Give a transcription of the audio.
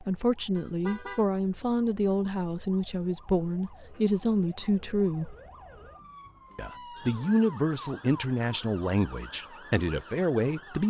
Unfortunately, for I am fond of the old house in which I was born, it is only too true. The universal international language, and in a fair way to be